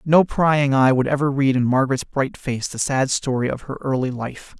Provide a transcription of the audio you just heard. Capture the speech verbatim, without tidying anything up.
No prying eye would ever read in Margaret's bright face the sad story of her early life.